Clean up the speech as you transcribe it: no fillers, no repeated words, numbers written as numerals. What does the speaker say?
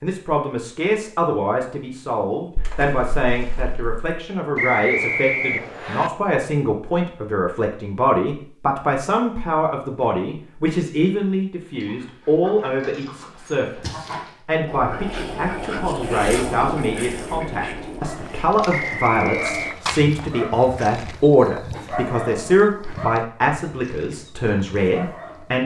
And this problem is scarce otherwise to be solved than by saying that the reflection of a ray is affected not by a single point of the reflecting body, but by some power of the body which is evenly diffused all over its surface, and by which it acts upon the ray without immediate contact. Thus, the colour of violets seems to be of that order, because their syrup by acid liquors turns red,